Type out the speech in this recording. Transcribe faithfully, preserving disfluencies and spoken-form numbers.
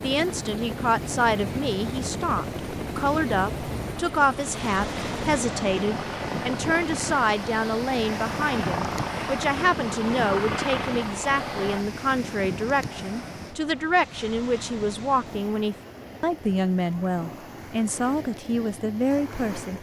The instant he caught sight of me, he stopped, colored up, took off his hat, hesitated, and turned aside down a lane behind him, which I happened to know would take him exactly in the contrary direction to the direction in which he was walking when he liked the young man well, and saw that he was the very person